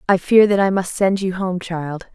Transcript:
I fear that I must send you home, child.